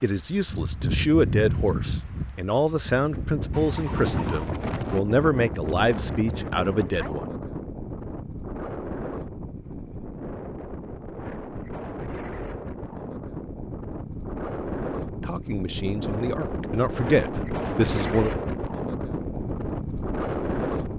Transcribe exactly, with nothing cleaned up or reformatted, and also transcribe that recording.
It is useless to shoe a dead horse, and all the sound principles in Christendom will never make a live speech out of a dead one. Talking machines on the Ark. Do not forget, this is one of